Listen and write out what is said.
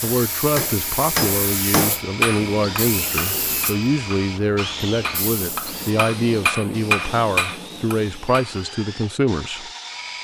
The word trust is popularly used in large industry, so usually there is connected with it the idea of some evil power to raise prices to the consumers.